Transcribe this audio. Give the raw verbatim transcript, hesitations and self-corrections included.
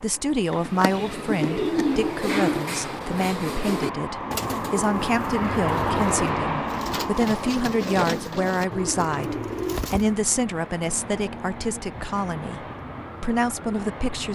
The studio of my old friend, Dick Carruthers, the man who painted it, is on Campden Hill, Kensington, within a few hundred yards of where I reside, and in the center of an aesthetic artistic colony. Pronounced one of the pictures